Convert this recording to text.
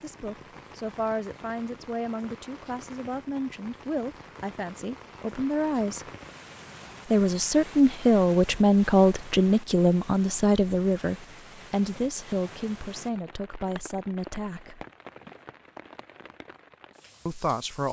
This book, so far as it finds its way among the two classes above mentioned, will, I fancy, open their eyes. There was a certain hill which men called Janiculum on the side of the river, and this hill King Porsenna took by a sudden attack. Thoughts for